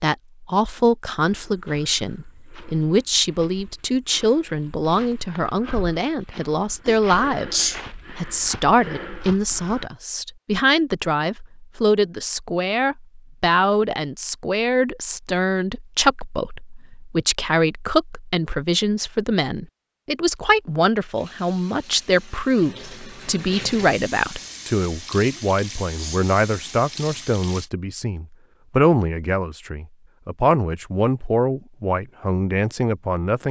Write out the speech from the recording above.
that awful conflagration in which she believed 2 children belonging to her uncle and aunt had lost their lives had started in the sawdust. Behind the drive floated the square, bowed and squared-sterned chuck boat, which carried cook and provisions for the men. It was quite wonderful how much there proved to be to write about. To a great wide plain where neither stock nor stone was to be seen, but only a gallows tree, upon which one poor wight hung dancing upon nothing